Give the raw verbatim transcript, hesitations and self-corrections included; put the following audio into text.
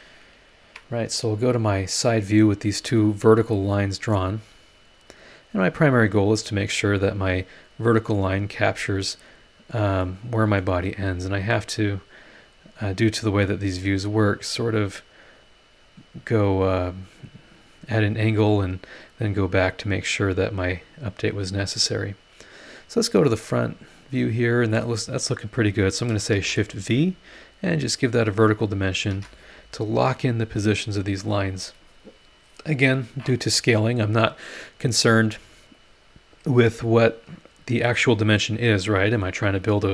Right, so I'll go to my side view with these two vertical lines drawn. And my primary goal is to make sure that my vertical line captures um, where my body ends. And I have to, uh, due to the way that these views work, sort of go uh, at an angle and then go back to make sure that my update was necessary. So let's go to the front view here, and that looks, that's looking pretty good. So I'm going to say Shift V and just give that a vertical dimension to lock in the positions of these lines. Again, due to scaling, I'm not concerned with what the actual dimension is, right? Am I trying to build a